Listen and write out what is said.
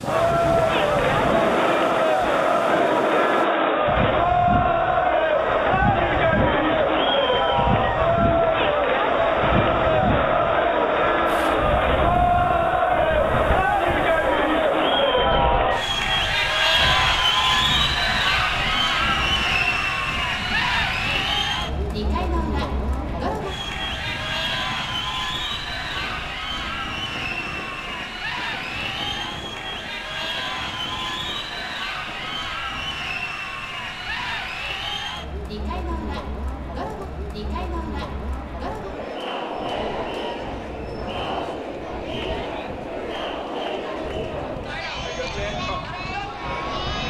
(no speech)